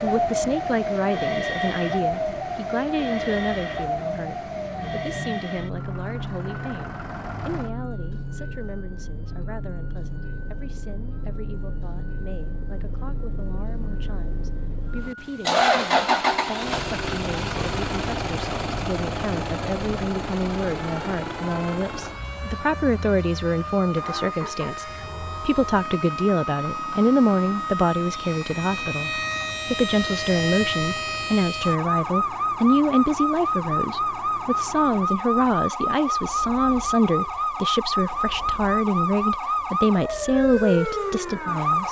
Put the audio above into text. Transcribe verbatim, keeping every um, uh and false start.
With the snake-like writhings of an idea, he glided into another female heart, but this seemed to him like a large holy pain. In reality, such remembrances are rather unpleasant. Every sin, every evil thought, may, like a clock with alarm or chimes, be repeated each day, five reflection days as we confess ourselves to give an account of every unbecoming word in our heart and on our lips. The proper authorities were informed of the circumstance. People talked a good deal about it, and in the morning the body was carried to the hospital. With a gentle stirring motion, announced her arrival, a new and busy life arose. With songs and hurrahs, the ice was sawn asunder, the ships were fresh tarred and rigged, that they might sail away to distant lands.